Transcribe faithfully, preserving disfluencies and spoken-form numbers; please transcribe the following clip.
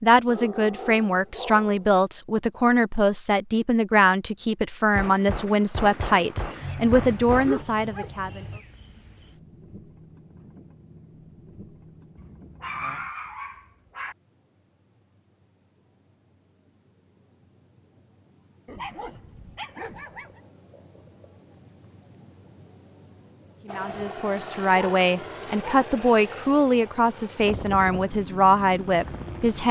That was a good framework, strongly built, with a corner post set deep in the ground to keep it firm on this wind-swept height, and with a door in the side of the cabin. He mounted his horse to ride away, and cut the boy cruelly across his face and arm with his rawhide whip. His head